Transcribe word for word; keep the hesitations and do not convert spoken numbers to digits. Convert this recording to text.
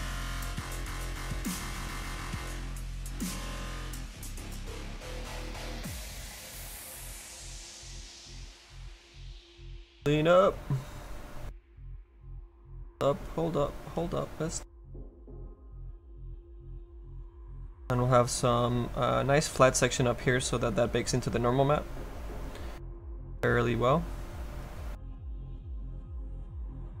Clean up. Up, hold up, hold up. Best. And we'll have some uh, nice flat section up here so that that bakes into the normal map fairly well.